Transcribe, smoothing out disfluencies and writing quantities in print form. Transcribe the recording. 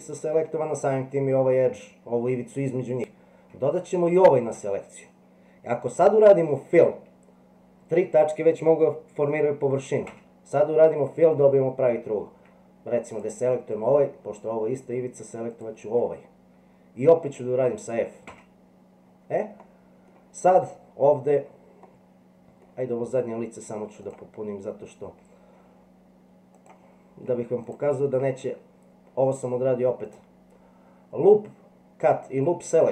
sa selektovana, samim tim i ovaj edge, ovu ivicu između njih. Dodat ćemo i ovaj na selekciju. Ako sad uradimo fill, 3 tačke već mogu da formiraju površinu. Sad uradimo fill, dobijemo pravi trugao. Recimo da selektujem ovaj, pošto ovo je ista ivica, selektovat ću ovaj. I opet ću da uradim sa F. Sad ovde, ajde ovo zadnje lice samo ću da popunim zato što da bih vam pokazao da neće, ovo sam odradio opet. Loop cut i loop select.